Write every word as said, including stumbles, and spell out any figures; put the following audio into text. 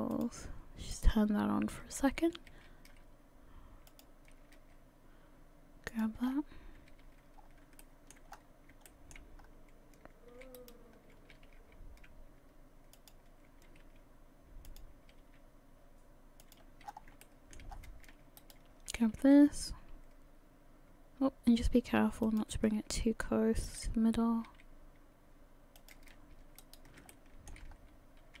Let's just turn that on for a second. Grab that. Grab this. Oh, and just be careful not to bring it too close to the middle.